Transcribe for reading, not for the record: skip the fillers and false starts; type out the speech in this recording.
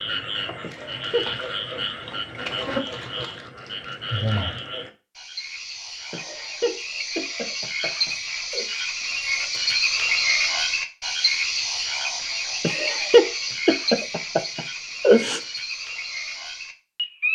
(no speech)